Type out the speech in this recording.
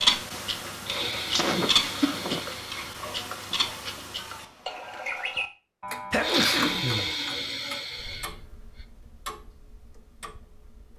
(no speech)